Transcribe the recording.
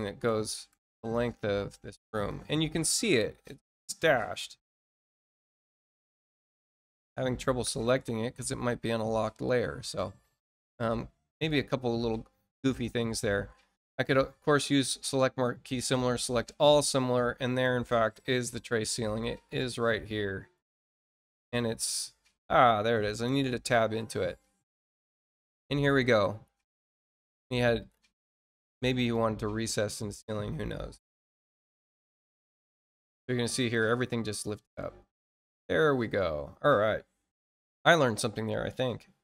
that goes the length of this room. And you can see it. It's dashed. Having trouble selecting it because it might be on a locked layer. So maybe a couple of little goofy things there. I could, of course, use select marquee similar, select all similar, and there, in fact, is the tray ceiling. It is right here. And it's, there it is. I needed to tab into it. And here we go. He had, maybe he wanted to recess in the ceiling, who knows. You're going to see here, everything just lifted up. There we go. All right. I learned something there, I think.